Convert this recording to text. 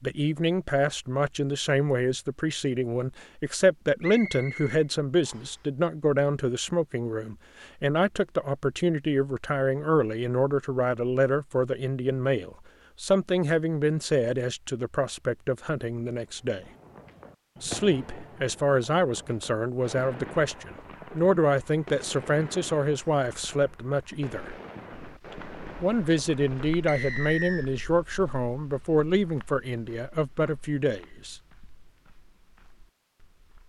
The evening passed much in the same way as the preceding one, except that Linton, who had some business, did not go down to the smoking room, and I took the opportunity of retiring early in order to write a letter for the Indian mail, something having been said as to the prospect of hunting the next day. Sleep, as far as I was concerned, was out of the question, nor do I think that Sir Francis or his wife slept much either. One visit, indeed, I had made him in his Yorkshire home before leaving for India of but a few days.